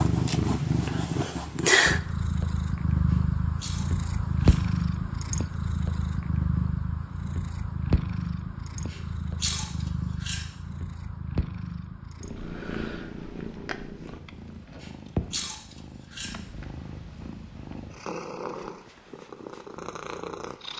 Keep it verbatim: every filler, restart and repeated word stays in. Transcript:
(no speech)